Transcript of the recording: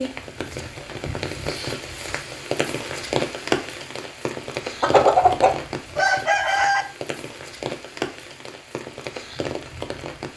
(no speech)